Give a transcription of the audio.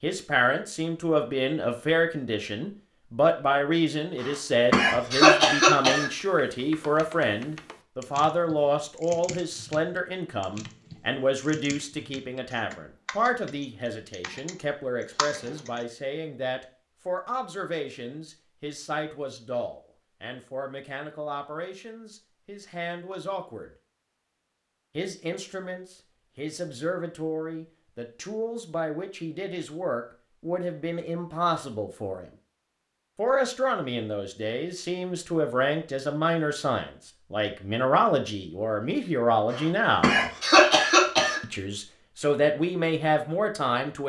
His parents seem to have been of fair condition, but by reason, it is said, of his becoming surety for a friend, the father lost all his slender income and was reduced to keeping a tavern. Part of the hesitation Kepler expresses by saying that for observations his sight was dull, and for mechanical operations his hand was awkward. His instruments, his observatory, the tools by which he did his work would have been impossible for him. For astronomy in those days seems to have ranked as a minor science, like mineralogy or meteorology now, so that we may have more time to